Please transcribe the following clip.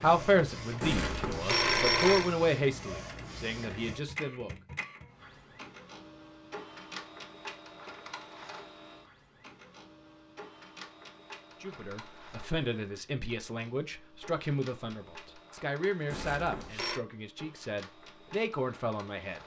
How fares it with thee, Kiowa? But Thor went away hastily, saying that he had just then woke. Jupiter, offended at his impious language, struck him with a thunderbolt. Skrymir sat up, and stroking his cheek, said, "An acorn fell on my head.